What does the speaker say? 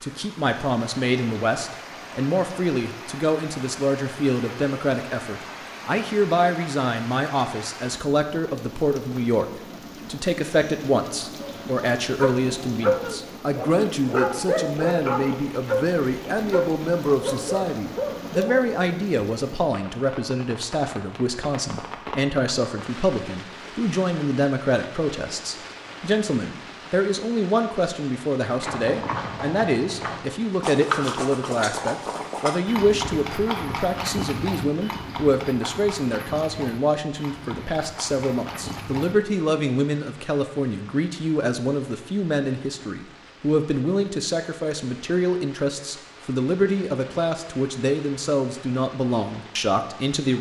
to keep my promise made in the West, and more freely to go into this larger field of democratic effort, I hereby resign my office as Collector of the Port of New York, to take effect at once, or at your earliest convenience. I grant you that such a man may be a very amiable member of society. The very idea was appalling to Representative Stafford of Wisconsin, anti-suffrage Republican, who joined in the Democratic protests. Gentlemen, there is only one question before the House today, and that is, if you look at it from a political aspect, whether you wish to approve of the practices of these women who have been disgracing their cause here in Washington for the past several months. The liberty-loving women of California greet you as one of the few men in history who have been willing to sacrifice material interests for the liberty of a class to which they themselves do not belong. Shocked into the